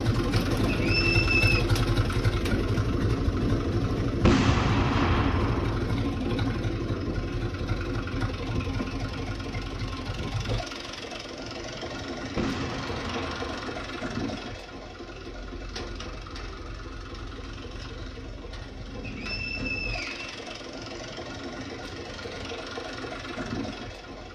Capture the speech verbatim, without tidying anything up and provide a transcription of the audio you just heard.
(no speech)